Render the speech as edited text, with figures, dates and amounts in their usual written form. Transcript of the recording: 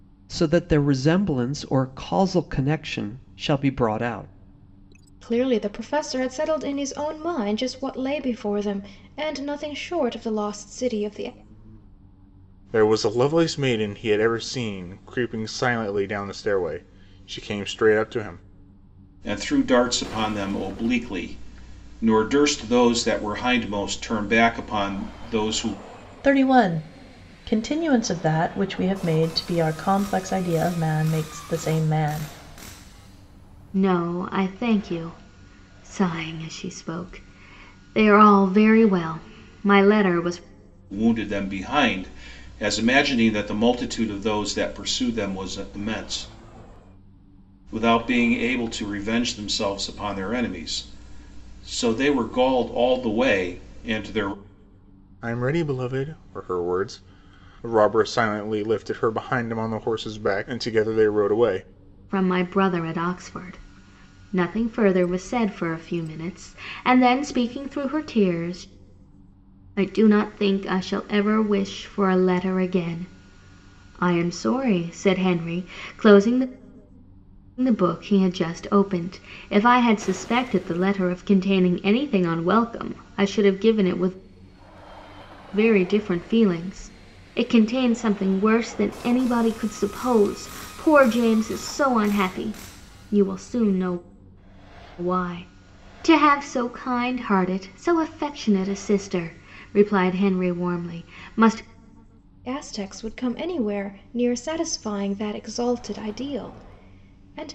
so that their resemblance or causal connection shall be brought out. Clearly the professor had settled in his own mind just what lay before them, and nothing short of the lost city of the... There was the loveliest maiden he had ever seen, creeping silently down the stairway. She came straight up to him, and threw darts upon them obliquely, nor durst those that were hindmost turn back upon those who... 31. Continuance of that which we have made to be our complex idea of man makes the same man. No, I thank you, sighing as she spoke. They are all very well. My letter was... wounded them behind, as imagining that the multitude of those that pursued them was immense, without being able to revenge themselves upon their enemies. So they were galled all the way, and their... I am ready, beloved, were her words. The robber silently lifted her behind him on the horse's back, and together they rode away. From my brother at Oxford. Nothing further was said for a few minutes, and then, speaking through her tears, I do not think I shall ever wish for a letter again. I am sorry, said Henry, closing the book he had just opened. If I had suspected the letter of containing anything unwelcome, I should have given it with very different feelings. It contains something worse than anybody could suppose. Poor James is so unhappy. You will soon know why. To have so kind-hearted, so affectionate a sister, replied Henry warmly, must... Aztecs would come anywhere near satisfying that exalted ideal. And